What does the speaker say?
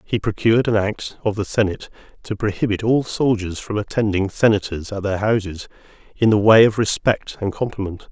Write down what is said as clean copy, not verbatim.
He procured an act of the Senate to prohibit all soldiers from attending senators at their houses, in the way of respect and compliment.